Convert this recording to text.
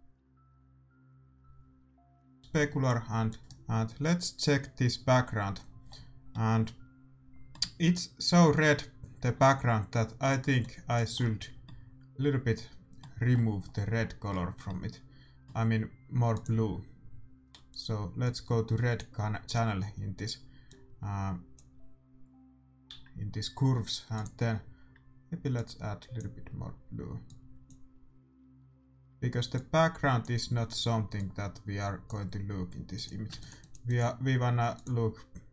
specular hand, and let's check this background. And it's so red, the background, that I think I should a little bit remove the red color from it. I mean more blue. So let's go to red channel in this curves, and then maybe let's add a little bit more blue. Because the background is not something that we are going to look in this image. We wanna look